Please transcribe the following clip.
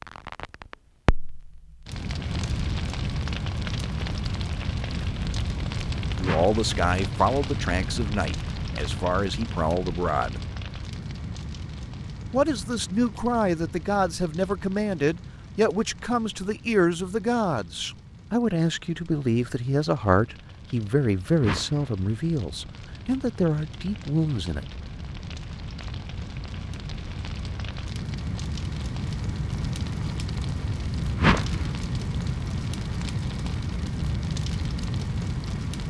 All the Sky followed the tracks of Night as far as he prowled abroad. What is this new cry that the gods have never commanded, yet which comes to the ears of the gods? I would ask you to believe that he has a heart he very, very seldom reveals, and that there are deep wounds in it.